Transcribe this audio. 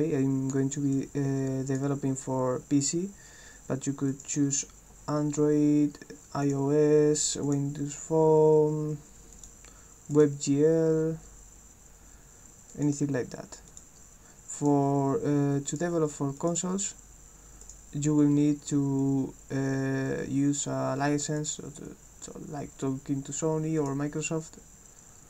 I'm going to be developing for PC, but you could choose Android, iOS, Windows Phone, WebGL, anything like that. For to develop for consoles, you will need to use a license, like talking to Sony or Microsoft,